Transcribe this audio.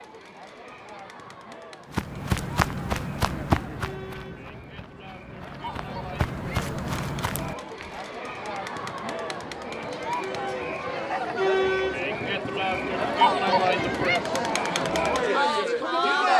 Get the last one.